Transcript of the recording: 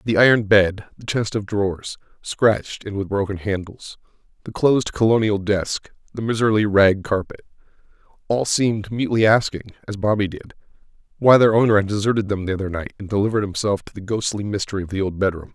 The iron bed, the chest of drawers, scratched and with broken handles, the closed colonial desk, the miserly rag carpet, all seemed mutely asking, as Bobby did, why their owner had deserted them the other night and delivered himself to the ghostly mystery of the old bedroom.